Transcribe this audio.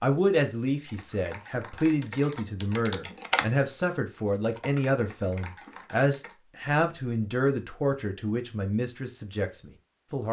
I would as lief, he said, have pleaded guilty to the murder, and have suffered for it like any other felon, as have to endure the torture to which my mistress subjects me.